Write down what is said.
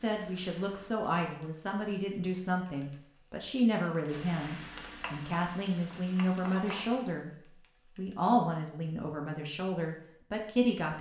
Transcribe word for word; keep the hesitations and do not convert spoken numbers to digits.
said we should look so idle if somebody didn't do something, but she never really pens. And Kathleen is leaning over Mother's shoulder. We all wanted to lean over Mother's shoulder, but Kitty got